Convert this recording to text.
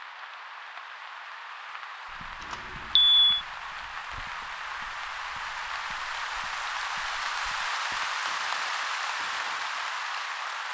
(no speech)